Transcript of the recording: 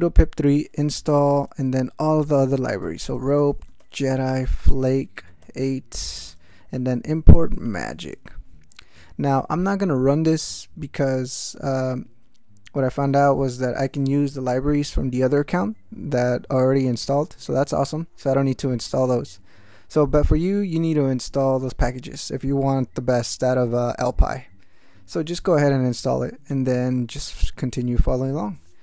pip3 install, and then all the other libraries. So rope, Jedi, Flake, 8, and then import magic. Now I'm not gonna run this because what I found out was that I can use the libraries from the other account that are already installed, so that's awesome. So I don't need to install those. So but for you need to install those packages if you want the best out of LPy. So just go ahead and install it, and then just continue following along.